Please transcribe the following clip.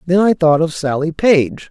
Then I thought of Sally Page.